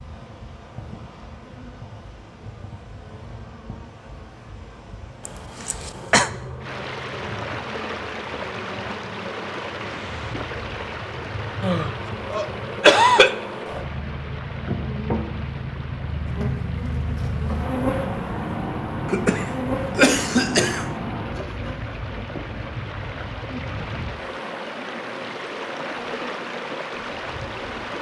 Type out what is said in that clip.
(no speech)